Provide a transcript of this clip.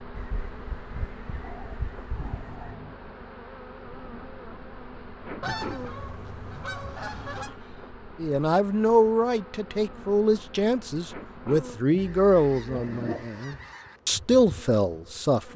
And I've no right to take foolish chances with 3 girls on my hands. Still fell softly.